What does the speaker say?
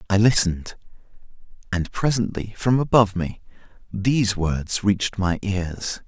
I listened, and presently from above me these words reached my ears.